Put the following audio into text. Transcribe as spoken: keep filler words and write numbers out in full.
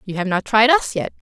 You have not tried us yet.